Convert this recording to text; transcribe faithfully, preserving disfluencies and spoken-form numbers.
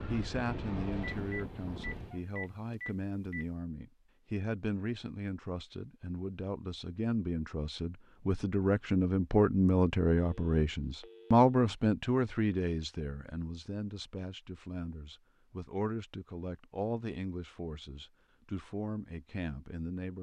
He sat in the Interior Council. He held high command in the army. He had been recently entrusted, and would doubtless again be entrusted, with the direction of important military operations. Marlborough spent two or three days there, and was then dispatched to Flanders, with orders to collect all the English forces to form a camp in the neighborhood